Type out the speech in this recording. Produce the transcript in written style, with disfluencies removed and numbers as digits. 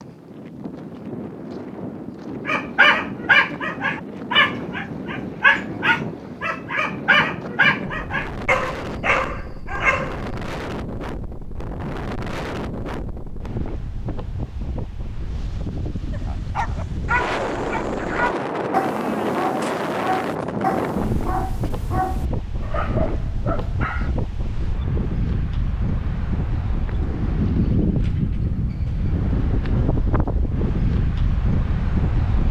(no speech)